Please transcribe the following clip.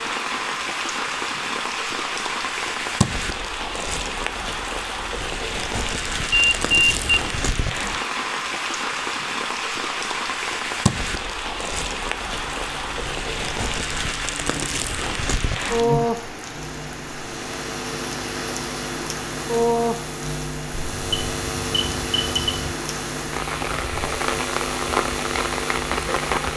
(no speech)